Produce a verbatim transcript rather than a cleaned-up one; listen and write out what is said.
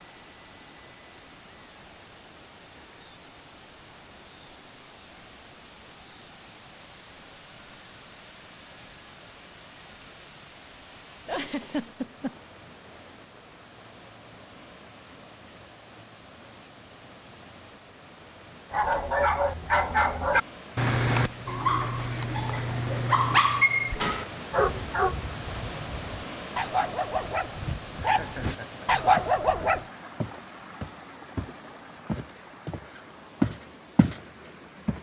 (no speech)